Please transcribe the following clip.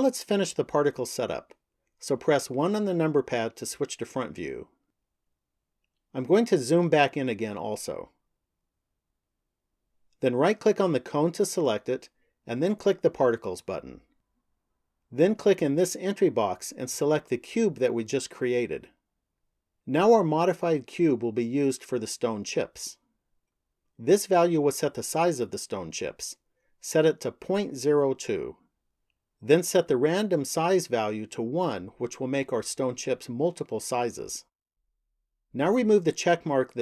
Let's finish the particle setup. So press 1 on the number pad to switch to front view. I'm going to zoom back in again also. Then right-click on the cone to select it, and then click the Particles button. Then click in this entry box and select the cube that we just created. Now our modified cube will be used for the stone chips. This value will set the size of the stone chips. Set it to 0.02. Then set the random size value to 1, which will make our stone chips multiple sizes. Now remove the check mark